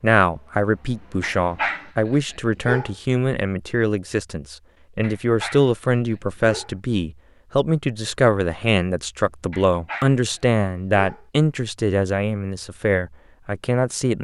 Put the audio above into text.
Now, I repeat, Bouchon, I wish to return to human and material existence, and if you are still the friend you profess to be, help me to discover the hand that struck the blow. Understand that, interested as I am in this affair, I cannot see it